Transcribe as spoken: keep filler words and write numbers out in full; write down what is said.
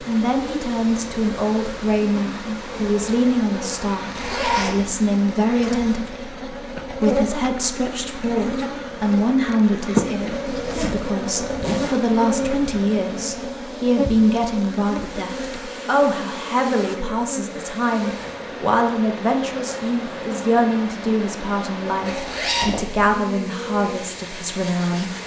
And then he turns to an old grey man who is leaning on a staff and listening very attentively, with his head stretched forward and one hand at his ear, because for the last twenty years he had been getting rather deaf. Oh, how heavily passes the time, while an adventurous youth is yearning to do his part in life and to gather in the harvest of his renown.